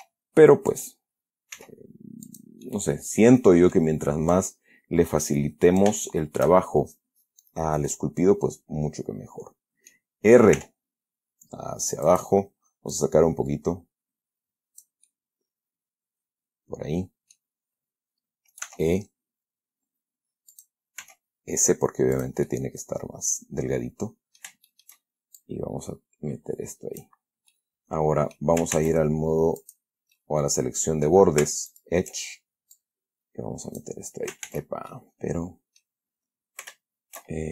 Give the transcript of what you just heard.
Pero pues, no sé, siento yo que mientras más le facilitemos el trabajo al esculpido, pues mucho que mejor. R, hacia abajo, vamos a sacar un poquito. Por ahí. E, S, porque obviamente tiene que estar más delgadito. Y vamos a meter esto ahí. Ahora vamos a ir al modo o a la selección de bordes, Edge. Y vamos a meter esto ahí. Epa, pero